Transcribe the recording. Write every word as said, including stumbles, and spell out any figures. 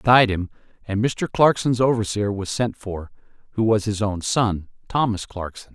tied him, and Mister Clarkson's overseer was sent for, who was his own son, Thomas Clarkson.